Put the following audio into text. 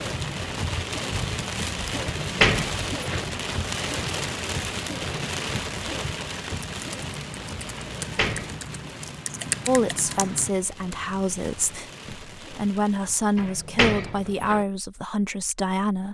all its fences and houses, and when her son was killed by the arrows of the huntress Diana,